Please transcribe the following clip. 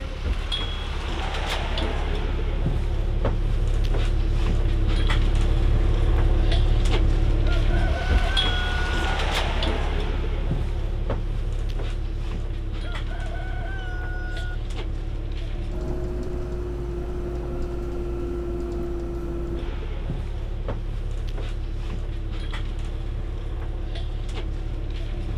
(no speech)